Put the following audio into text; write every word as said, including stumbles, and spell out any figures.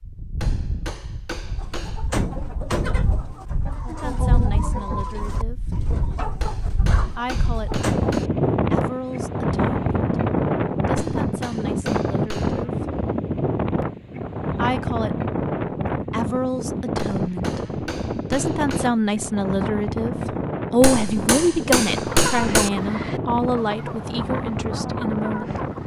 That does sound nice and alliterative. I call it Everill's Atonement. Doesn't that sound nice and alliterative? I call it Everill's Atonement. Doesn't that sound nice and alliterative? Oh, have you really begun it? Cried Diana, all alight with eager interest in a moment.